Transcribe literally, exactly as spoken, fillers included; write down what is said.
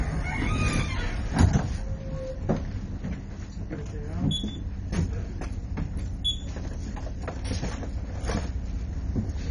(no speech)